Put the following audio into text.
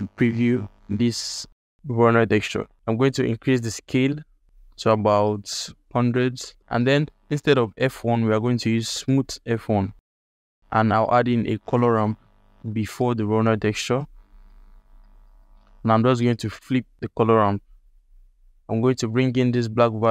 to preview this Voronoi texture. I'm going to increase the scale to about 100, and then instead of F1 we are going to use smooth F1, and I'll add in a color ramp before the Voronoi texture, and I'm just going to flip the color ramp. I'm going to bring in this black